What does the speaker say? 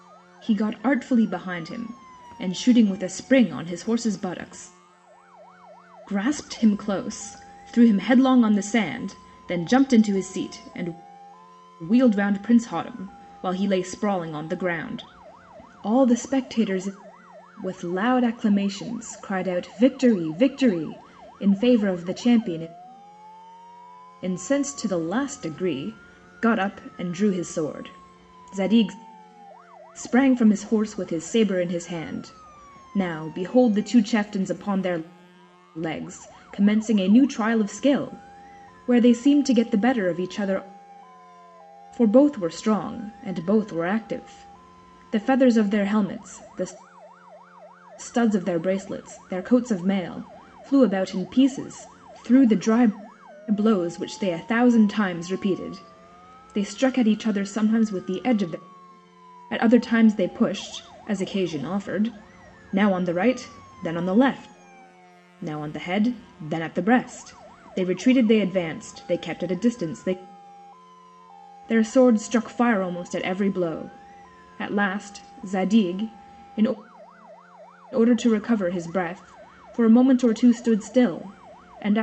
He got artfully behind him, and shooting with a spring on his horse's buttocks, grasped him close, threw him headlong on the sand, then jumped into his seat, and wheeled round Prince Hottam, while he lay sprawling on the ground. All the spectators, with loud acclamations, cried out, "Victory! Victory!" in favour of the champion. Incensed to the last degree, got up and drew his sword. Zadig sprang from his horse with his sabre in his hand. Now behold the two chieftains upon their legs, commencing a new trial of skill, where they seemed to get the better of each other, for both were strong, and both were active. The feathers of their helmets, the studs of their bracelets, their coats of mail, flew about in pieces, through the dry blows which they 1,000 times repeated. They struck at each other sometimes with the edge of them. At other times they pushed, as occasion offered, now on the right, then on the left, now on the head, then at the breast. They retreated, they advanced, they kept at a distance, their swords struck fire almost at every blow. At last, Zadig, in order to recover his breath, for a moment or two stood still,